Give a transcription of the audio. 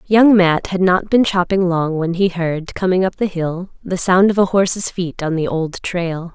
Young Matt had not been chopping long when he heard, coming up the hill, the sound of a horse's feet on the old trail.